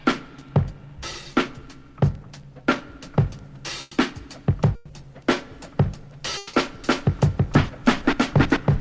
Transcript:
(no speech)